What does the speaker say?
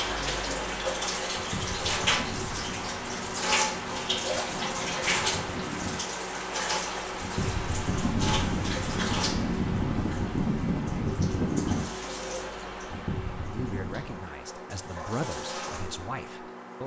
Bluebeard recognized as the brothers of his wife.